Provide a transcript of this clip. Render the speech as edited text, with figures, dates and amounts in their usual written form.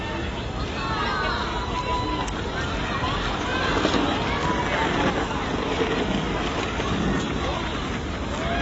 (no speech)